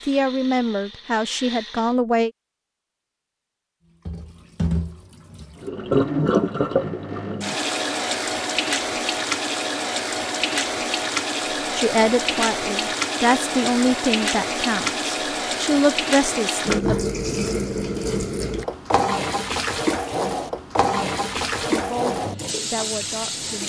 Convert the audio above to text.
Thea remembered how she had gone away. She added quietly, "That's the only thing that counts." She looked restlessly up. That were dark to me.